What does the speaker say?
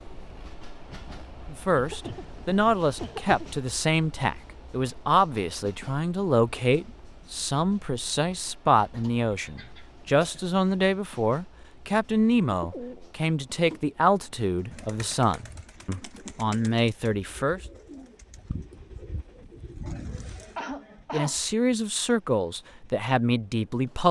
First, the Nautilus kept to the same tack. It was obviously trying to locate some precise spot in the ocean. Just as on the day before, Captain Nemo came to take the altitude of the sun. On May 31st, in a series of circles that had me deeply puzzled.